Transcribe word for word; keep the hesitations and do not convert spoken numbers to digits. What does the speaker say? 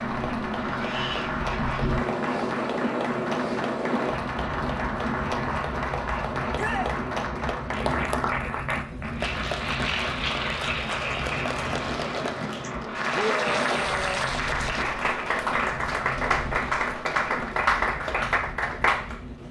(no speech)